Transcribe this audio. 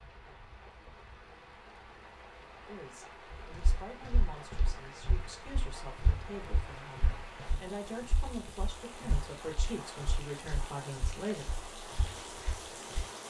Liz, despite my remonstrances, she excused herself from the table for a moment, and I judged from the flushed appearance of her cheeks when she returned 5 minutes later.